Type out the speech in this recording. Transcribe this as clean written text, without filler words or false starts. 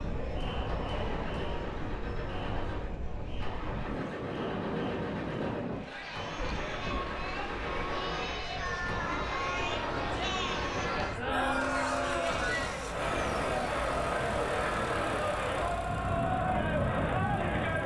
(no speech)